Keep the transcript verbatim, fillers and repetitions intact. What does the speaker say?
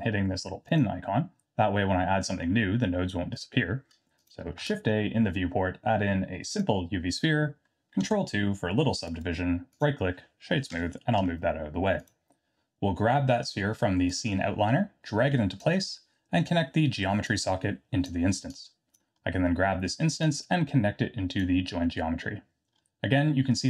hitting this little pin icon. That way, when I add something new, the nodes won't disappear. So Shift A in the viewport, add in a simple U V sphere, Control two for a little subdivision, right click, shade smooth, and I'll move that out of the way. We'll grab that sphere from the scene outliner, drag it into place, and connect the geometry socket into the instance. I can then grab this instance and connect it into the join geometry. Again, you can see